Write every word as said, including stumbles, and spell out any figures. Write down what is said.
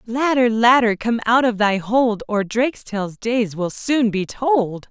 Ladder, ladder, come out of thy hold, or Drakestail's days will soon be told.